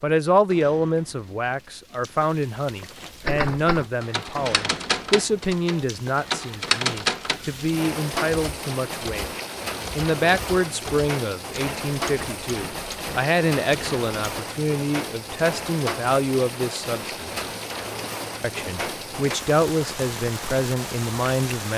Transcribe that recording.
But as all the elements of wax are found in honey, and none of them in pollen, this opinion does not seem to me to be entitled to much weight. In the backward spring of 1852, I had an excellent opportunity of testing the value of this substance, which doubtless has been present in the minds of many.